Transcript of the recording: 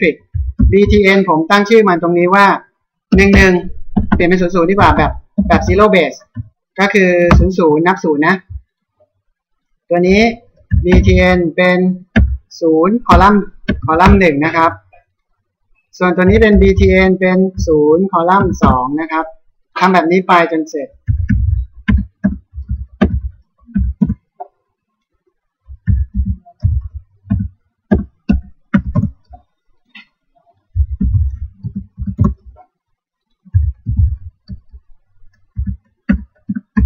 ปิด btn ผมตั้งชื่อมันตรงนี้ว่า11เปลี่ยนเป็น00ดีกว่าแบบ zero base ก็คือ00นับ0นะตัวนี้ btn เป็น0คอลัมน์1นะครับส่วนตัวนี้เป็น btn เป็น0คอลัมน์2นะครับทำแบบนี้ไปจนเสร็จ